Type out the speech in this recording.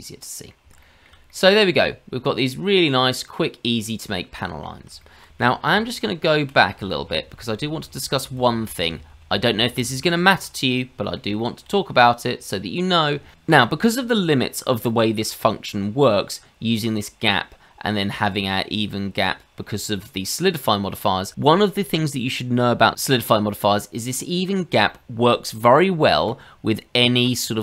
easier to see. So there we go. We've got these really nice, quick, easy to make panel lines. Now, I'm just going to go back a little bit because I do want to discuss one thing. I don't know if this is going to matter to you, but I do want to talk about it so that you know. Now, because of the limits of the way this function works, using this gap and then having our even gap because of the solidify modifiers, one of the things that you should know about solidify modifiers is this even gap works very well with any sort of